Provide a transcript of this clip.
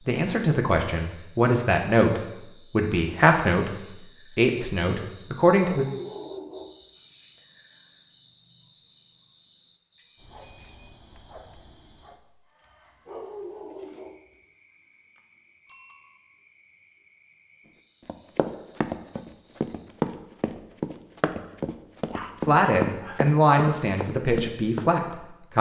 The answer to the question, what is that note, would be half note, eighth note, according to the... Flat it, and the line will stand for the pitch B flat.